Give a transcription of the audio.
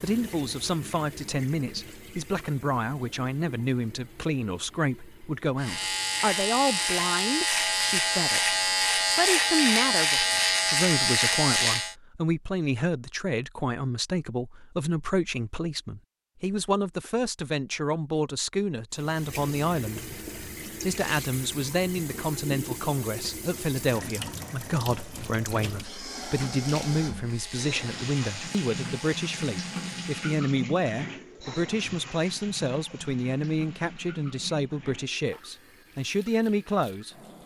At intervals of some 5 to 10 minutes, his blackened briar, which I never knew him to clean or scrape, would go out. Are they all blind? She shuddered. What is the matter with them? The road was a quiet one, and we plainly heard the tread, quite unmistakable, of an approaching policeman. He was one of the first to venture on board a schooner to land upon the island. Mr. Adams was then in the Continental Congress at Philadelphia. My God, groaned Weymouth. But he did not move from his position at the window, leeward of the British fleet. If the enemy were, the British must place themselves between the enemy and captured and disabled British ships. And should the enemy close,